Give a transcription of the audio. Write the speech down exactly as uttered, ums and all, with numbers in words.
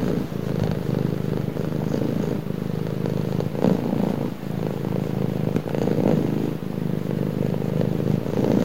(no speech)